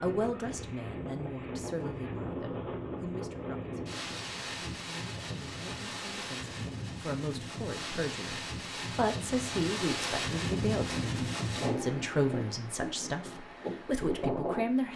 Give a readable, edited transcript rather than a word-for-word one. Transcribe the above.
A well-dressed man then walked surlily by them, whom Mr. Robinson for a most horrid perjury. But, says he, we expect them to be bailed. Tubs and trovers and such stuff, with which people cram their